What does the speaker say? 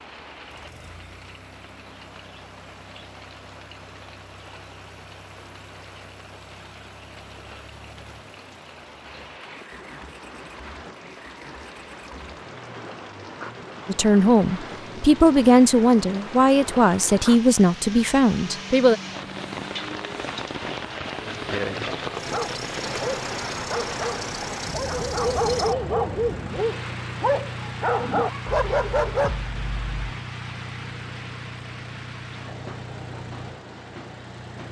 Return home, people began to wonder why it was that he was not to be found.